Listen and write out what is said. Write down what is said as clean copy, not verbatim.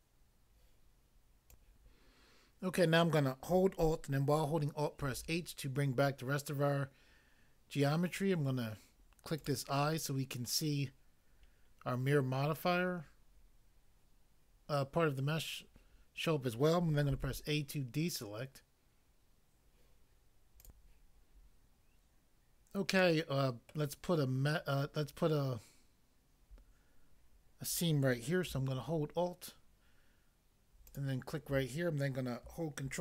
Okay, now I'm going to hold Alt, and then while holding Alt, press H to bring back the rest of our geometry. I'm going to click this eye so we can see our mirror modifier part of the mesh show up as well. I'm then going to press A to deselect. Okay, let's put a seam right here. So I'm going to hold Alt and then click right here. I'm then going to hold Control